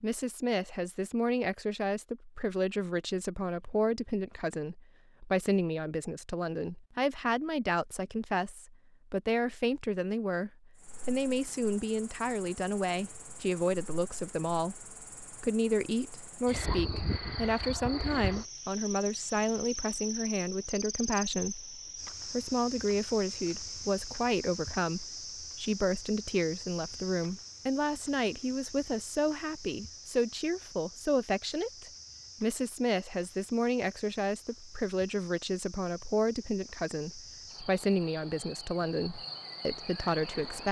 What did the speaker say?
Mrs. Smith has this morning exercised the privilege of riches upon a poor dependent cousin by sending me on business to London. I have had my doubts, I confess, but they are fainter than they were, and they may soon be entirely done away. She avoided the looks of them all, could neither eat nor speak, and after some time, on her mother silently pressing her hand with tender compassion, her small degree of fortitude was quite overcome. She burst into tears and left the room. And last night he was with us so happy, so cheerful, so affectionate. Mrs. Smith has this morning exercised the privilege of riches upon a poor dependent cousin by sending me on business to London. It had taught her to expect.